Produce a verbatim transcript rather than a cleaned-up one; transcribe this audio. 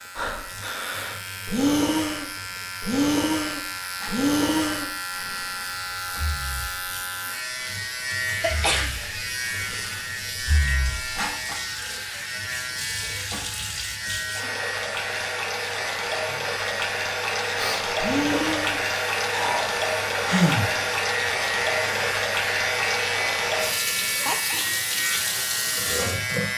(no speech)